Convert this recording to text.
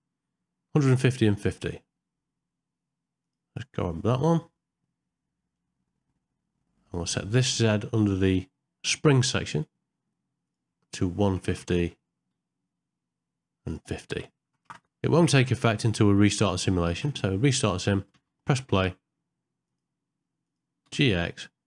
150 and 50. Let's go on that one. And we'll set this Z under the spring section to 150 and 50. It won't take effect until we restart the simulation. So restart sim, press play, GX,